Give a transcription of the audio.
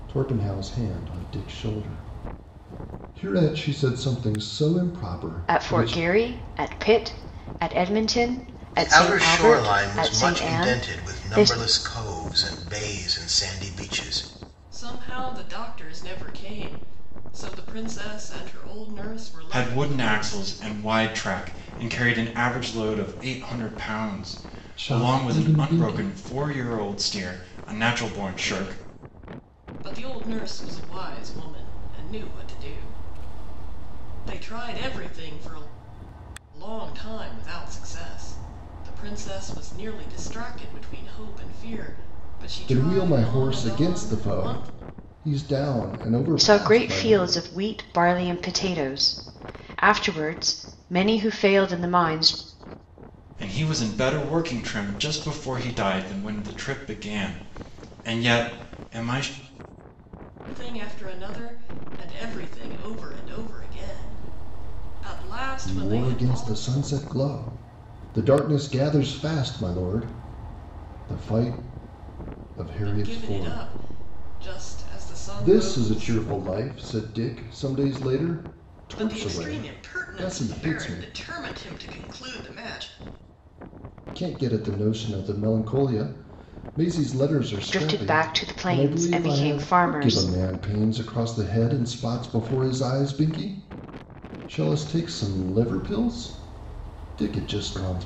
Torpenhow's hand on Dick's shoulder. Hereat she said something so improper. At Fort Garry, at Pitt, at Edmonton, at St. Albert, the outer shoreline was much indented with numberless coves and bays and sandy beaches. Somehow the doctors never came, so the princess and her old nurse were left. Had wooden axles and wide track, and carried an average load of 800 pounds, along with an unbroken 4-year-old steer, a natural-born shirk. But the old nurse was a wise woman, and knew what to do. They tried everything for a long time without success. The princess was nearly distracted between hope and fear, but she tried. Wheel my horse against the foe. He's down and over. Saw great fields of wheat, barley, and potatoes. Afterwards, many who failed in the mines. And he was in better working trim just before he died than when the trip began. And yet, thing after another, and everything over and over again. At last, when they had against the sunset glow, the darkness gathers fast, my lord. The fight of Harriet's Ford. Just as the sun this rose. Is a cheerful life, said Dick some days later. But the extreme impertinence of the Baron determined him to conclude the match. Can't get at the notion of the melancholia. Maisie's letters are drifted back to the plains and became farmers. Give a man pains across the head and spots before his eyes, Binky. Shall us take some liver pills? Dick had just gone